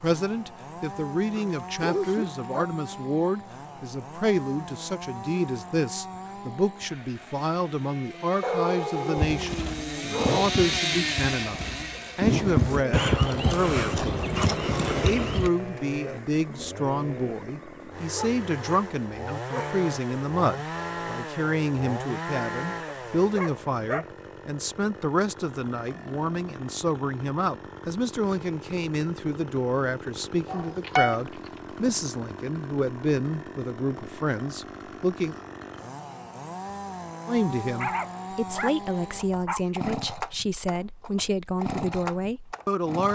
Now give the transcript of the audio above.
President, if the reading of chapters of Artemus Ward is a prelude to such a deed as this, the book should be filed among the archives of the nation, and the authors should be canonized. As you have read on an earlier page, when Abe grew to be a big, strong boy, he saved a drunken man from freezing in the mud by carrying him to a cabin, building a fire, and spent the rest of the night warming and sobering him up. As Mr. Lincoln came in through the door after speaking to the crowd, Mrs. Lincoln, who had been with a group of friends, looking, exclaimed to him, "It's late, Alexey Alexandrovitch," she said, when she had gone through the doorway.